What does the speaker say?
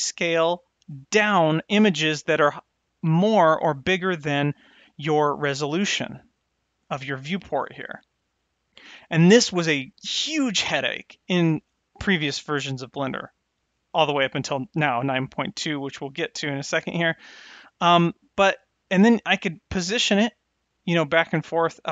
scale down images that are more or bigger than your resolution of your viewport here. And this was a huge headache in previous versions of Blender, all the way up until now, 9.2, which we'll get to in a second here. And then I could position it, back and forth